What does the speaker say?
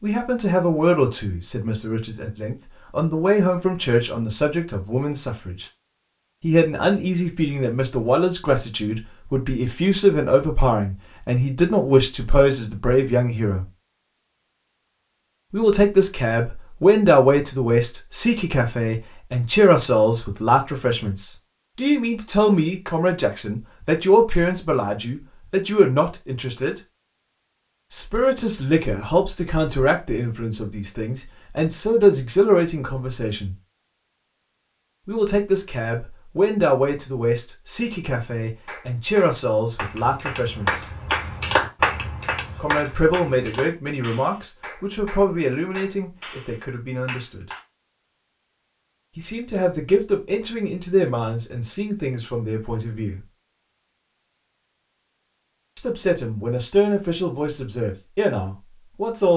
"We happen to have a word or two," said Mr. Richards at length, on the way home from church on the subject of women's suffrage. He had an uneasy feeling that Mr. Waller's gratitude would be effusive and overpowering, and he did not wish to pose as the brave young hero. "We will take this cab, wend our way to the west, seek a cafe, and cheer ourselves with light refreshments." "Do you mean to tell me, Comrade Jackson, that your appearance belied you, that you are not interested?" Spirituous liquor helps to counteract the influence of these things, and so does exhilarating conversation. "We will take this cab, wend our way to the west, seek a cafe, and cheer ourselves with light refreshments." Comrade Preble made a great many remarks, which were probably illuminating if they could have been understood. He seemed to have the gift of entering into their minds and seeing things from their point of view. It upset him when a stern official voice observed, "Here now, what's all